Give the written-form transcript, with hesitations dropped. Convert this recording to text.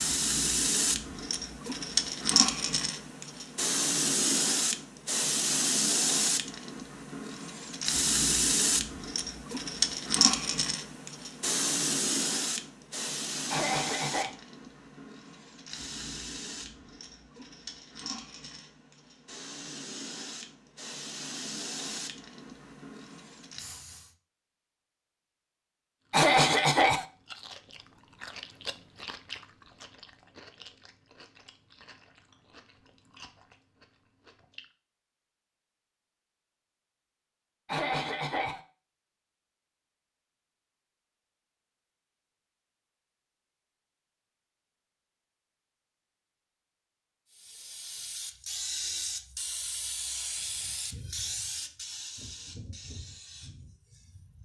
(no speech)